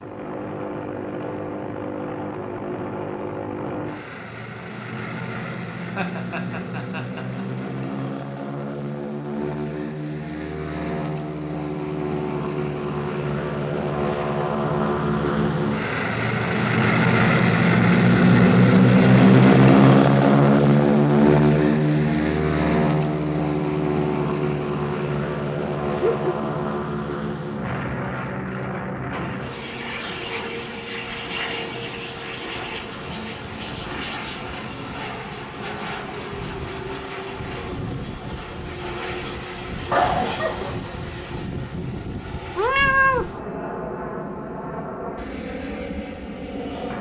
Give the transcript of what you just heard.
(no speech)